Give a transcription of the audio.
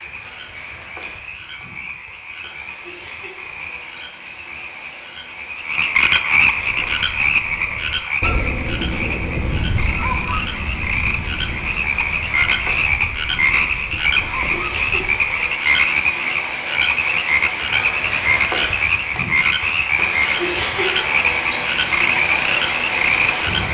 (no speech)